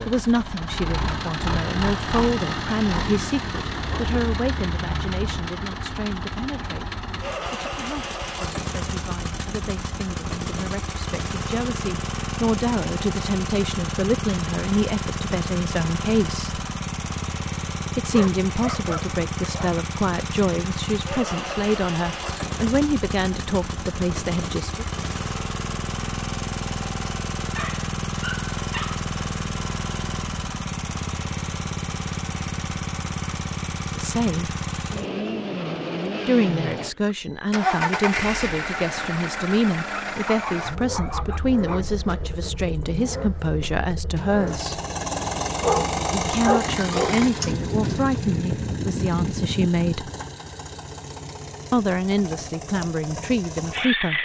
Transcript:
There was nothing she did not want to know, no fold or cranny of his secret that her awakened imagination did not strain to penetrate. But she could not attribute Bessie Vine to the base fingering in her retrospective jealousy, nor Darrow to the temptation of belittling her in the effort to better his own case. It seemed impossible to break the spell of quiet joy with whose presence laid on her, and when he began to talk of the place they had just visited, during their excursion, Anna found it impossible to guess from his demeanour if Effie's presence between them was as much of a strain to his composure as to hers. "You cannot show me anything that will frighten me," was the answer she made. Rather an endlessly clambering tree than a creeper,